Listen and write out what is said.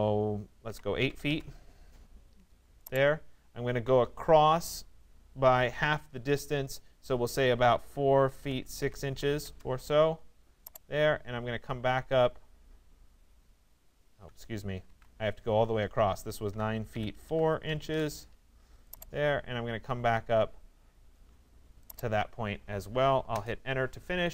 let's go 8 feet there. I'm going to go across by half the distance, so we'll say about 4 feet 6 inches or so there, and I'm going to come back up. Oh, excuse me, I have to go all the way across. This was 9 feet 4 inches there, and I'm going to come back up to that point as well. I'll hit enter to finish.